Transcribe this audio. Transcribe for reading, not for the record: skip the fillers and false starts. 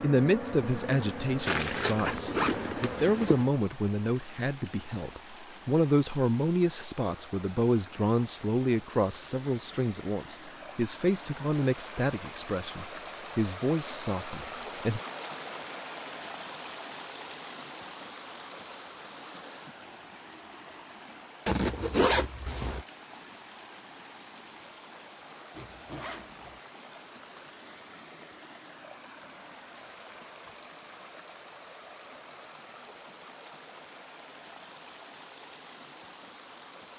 In the midst of his agitation and thoughts, if there was a moment when the note had to be held, one of those harmonious spots where the bow is drawn slowly across several strings at once, his face took on an ecstatic expression, his voice softened, and